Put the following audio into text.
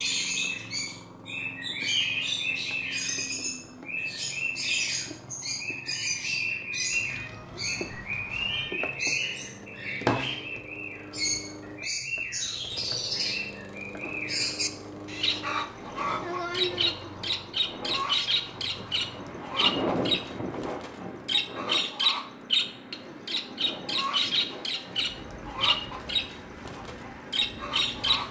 (no speech)